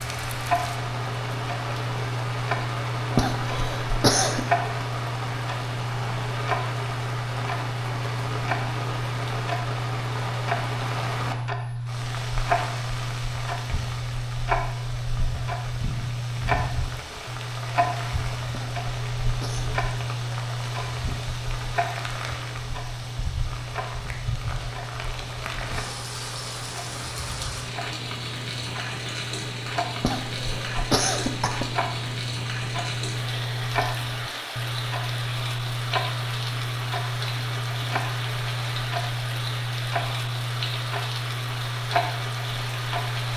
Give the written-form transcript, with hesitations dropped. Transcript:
(no speech)